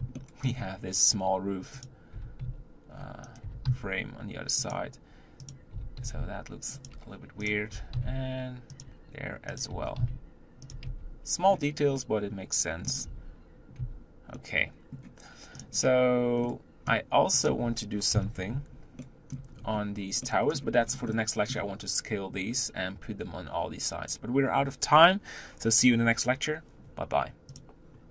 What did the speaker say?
we have this small roof frame on the other side, so that looks a little bit weird, and there as well. Small details, but it makes sense. Okay, so I also want to do something on these towers, but that's for the next lecture. I want to scale these and put them on all these sides, but we're out of time, so see you in the next lecture. Bye bye.